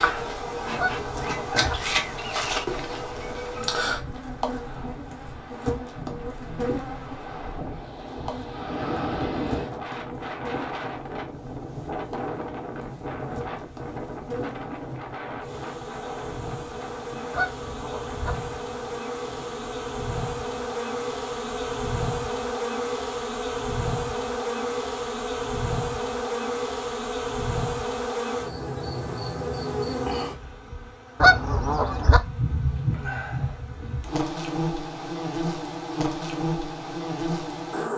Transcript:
(no speech)